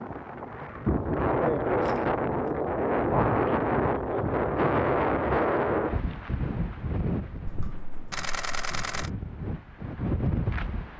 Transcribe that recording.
(no speech)